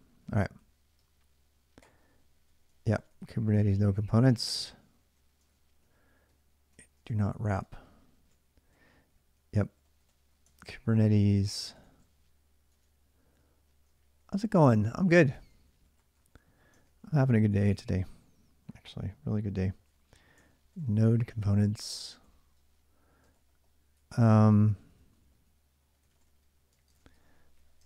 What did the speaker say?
All right. Yep. Kubernetes no components. Do not wrap. Yep. Kubernetes. How's it going? I'm good. I'm having a good day today. Actually, really good day. Node components.